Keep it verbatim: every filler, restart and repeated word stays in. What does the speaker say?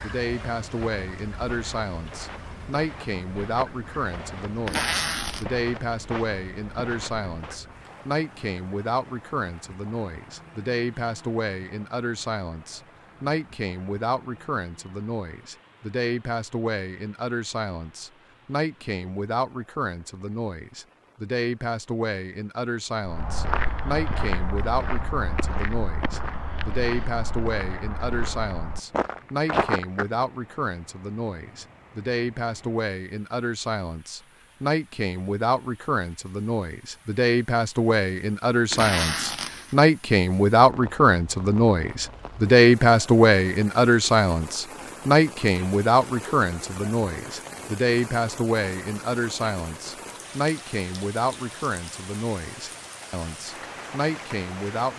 The day passed away in utter silence. Night came without recurrence of the noise. The day passed away in utter silence. Night came without recurrence of the noise. The day passed away in utter silence. Night came without recurrence of the noise. The day passed away in utter silence. Night came without recurrence of the noise. The day passed away in utter silence. Night came without recurrence of the noise. The day passed away in utter silence. Night came without recurrence of the noise. The day passed away in utter silence. Night came without recurrence of the noise. The day passed away in utter silence. Night came without recurrence of the noise. The day passed away in utter silence. Night came without recurrence of the noise. The day passed away in utter silence. Night came without recurrence of the noise. Silence. Night came without